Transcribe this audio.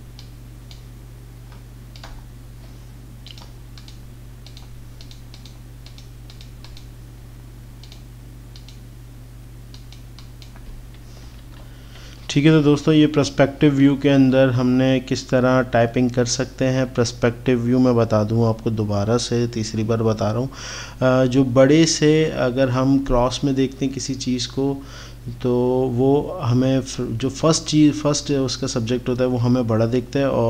ठीक है, तो दोस्तों ये पर्सपेक्टिव व्यू के अंदर हमने किस तरह टाइपिंग कर सकते हैं। पर्सपेक्टिव व्यू मैं बता दूं आपको, दोबारा से तीसरी बार बता रहा हूं। जो बड़े से अगर हम क्रॉस में देखते हैं किसी चीज़ को, तो वो हमें जो फर्स्ट उसका सब्जेक्ट होता है वो हमें बड़ा दिखता है, और